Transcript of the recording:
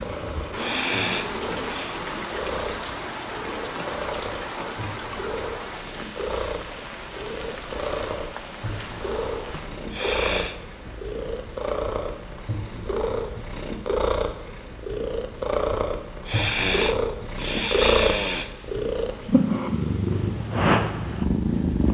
(no speech)